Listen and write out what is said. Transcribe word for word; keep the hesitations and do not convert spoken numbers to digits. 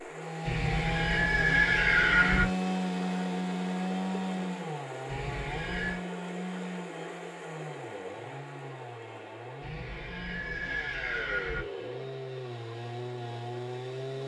(no speech)